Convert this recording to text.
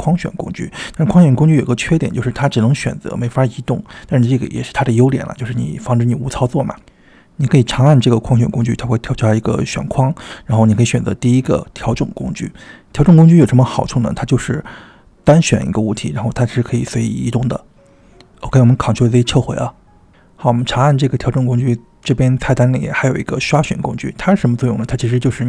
框选工具。但是框选工具有个缺点，就是它只能选择，没法移动。但是这个也是它的优点了，就是你防止你误操作嘛。你可以长按这个框选工具，它会跳出来一个选框，然后你可以选择第一个调整工具。调整工具有什么好处呢？它就是单选一个物体，然后它是可以随意移动的。OK， 我们 Ctrl+Z 撤回啊。好，我们长按这个调整工具，这边菜单里还有一个刷选工具，它是什么作用呢？它其实就是